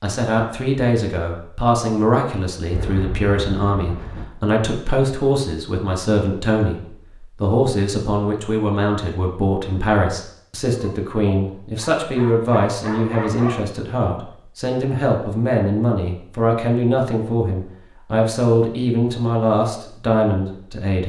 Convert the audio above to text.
I set out 3 days ago, passing miraculously through the Puritan army, and I took post horses with my servant Tony. The horses upon which we were mounted were bought in Paris. Assisted the Queen, if such be your advice, and you have his interest at heart, send him help of men and money, for I can do nothing for him. I have sold even to my last diamond to aid him.